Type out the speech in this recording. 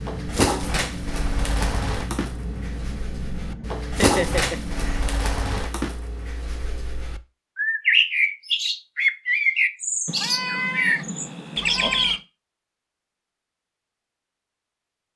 (no speech)